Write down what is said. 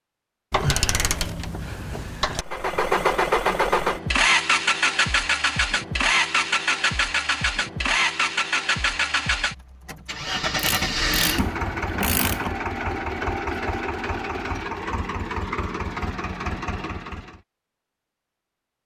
(no speech)